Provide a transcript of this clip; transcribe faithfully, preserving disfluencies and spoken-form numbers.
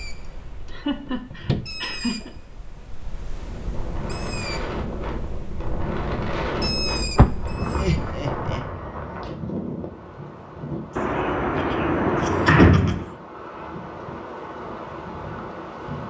(no speech)